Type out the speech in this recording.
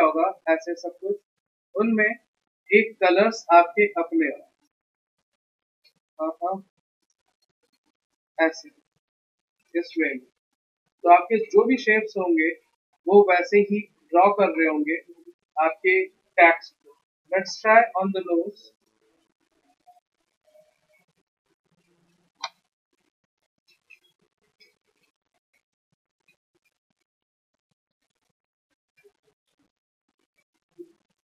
होगा ऐसे सब कुछ, उनमें एक कलर्स आपके अपने ऐसे इस वे में, तो आपके जो भी शेप्स होंगे वो वैसे ही ड्रॉ कर रहे होंगे आपके टैक्स को। Let's try on the nose.